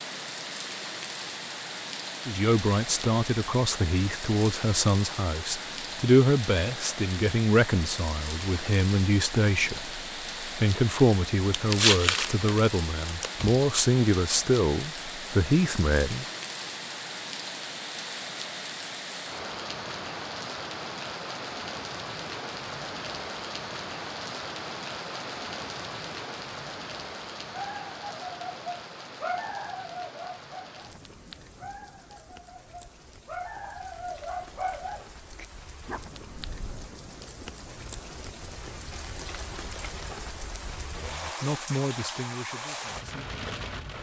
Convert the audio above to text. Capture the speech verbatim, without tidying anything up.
Jo Bright started across the heath towards her son's house to do her best in getting reconciled with him and Eustacia, in conformity with her words to the Reddlemen. More singular still, the Heathmen not more distinguishable from sea